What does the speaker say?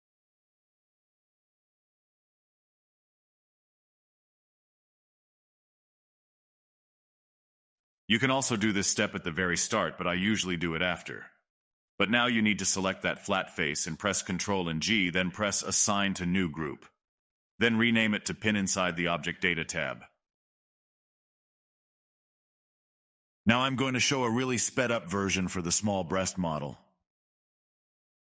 You can also do this step at the very start, but I usually do it after. But now you need to select that flat face and press Ctrl and G, then press Assign to New Group. Then rename it to Pin inside the Object Data tab. Now I'm going to show a really sped up version for the small breast model.